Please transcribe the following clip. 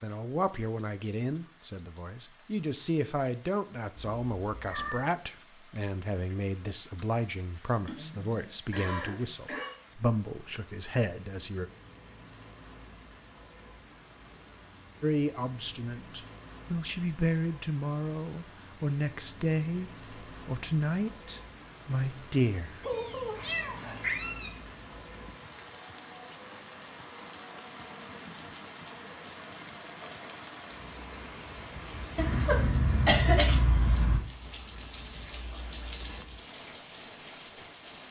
"Then I'll whop you when I get in," said the voice. "You just see if I don't, that's all, my workhouse brat." And having made this obliging promise, the voice began to whistle. Bumble shook his head as he very obstinate. "Will she be buried tomorrow, or next day, or tonight, my dear?"